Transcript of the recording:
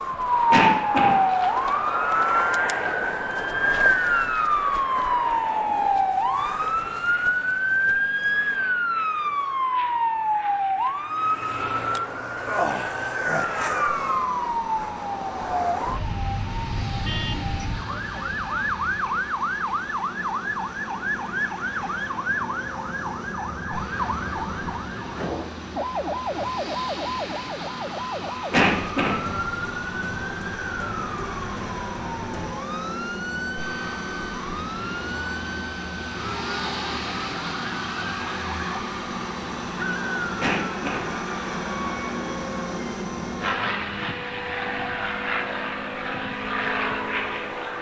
(no speech)